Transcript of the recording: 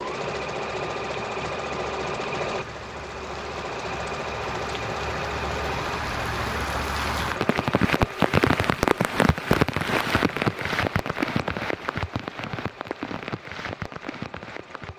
(no speech)